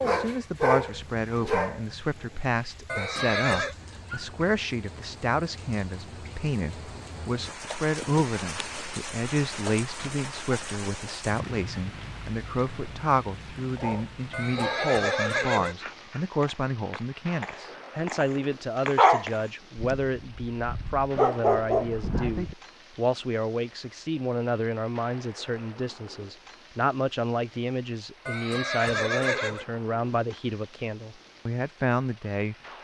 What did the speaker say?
As soon as the bars were spread open and the Swifter passed and set up, a square sheet of the stoutest canvas, painted, was spread over them, the edges laced to the Swifter with a stout lacing, and the crowfoot toggled through the intermediate holes in the bars and the corresponding holes in the canvas. Hence I leave it to others to judge whether it be not probable that our ideas do, whilst we are awake, succeed one another in our minds at certain distances, not much unlike the images in the inside of a lantern turned round by the heat of a candle. We had found the day